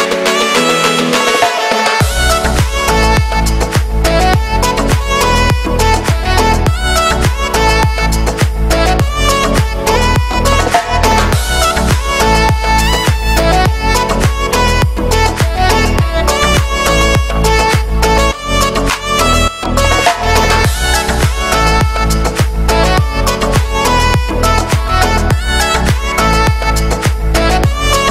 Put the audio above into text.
(no speech)